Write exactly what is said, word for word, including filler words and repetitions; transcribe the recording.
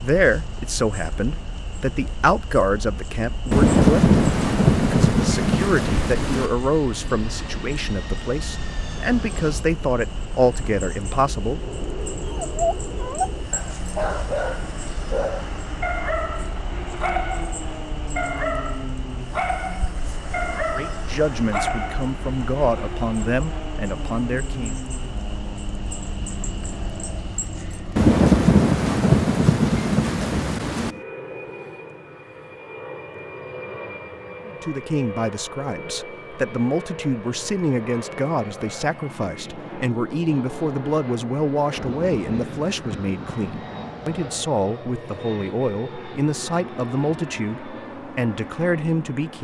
There, it so happened that the outguards of the camp were neglected because of the security that here arose from the situation of the place, and because they thought it altogether impossible great judgments would come from God upon them and upon their king. To the king by the scribes, that the multitude were sinning against God as they sacrificed, and were eating before the blood was well washed away and the flesh was made clean, anointed Saul with the holy oil in the sight of the multitude, and declared him to be king.